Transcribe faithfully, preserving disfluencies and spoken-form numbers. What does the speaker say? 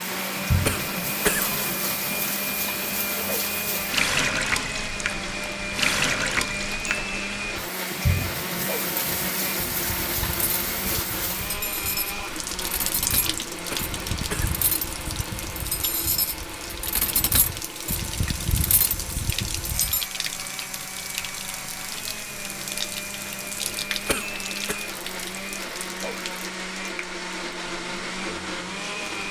(no speech)